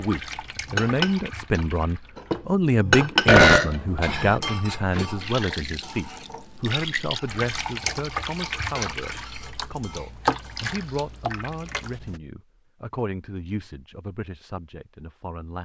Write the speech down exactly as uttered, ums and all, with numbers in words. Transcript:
week there remained at Spinbronn only a big Englishman who had gout in his hands as well as in his feet, who had himself addressed as Sir Thomas Hawerburch, Commodore, and he brought a large retinue, according to the usage of a British subject in a foreign land.